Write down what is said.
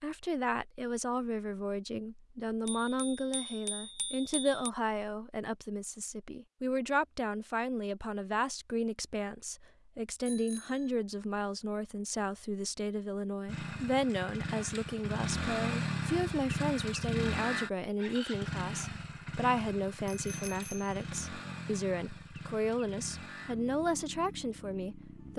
After that, it was all river voyaging, down the Monongahela, into the Ohio, and up the Mississippi. We were dropped down finally upon a vast green expanse, extending hundreds of miles north and south through the state of Illinois, then known as Looking Glass Prairie. A few of my friends were studying algebra in an evening class, but I had no fancy for mathematics. Coriolanus had no less attraction for me,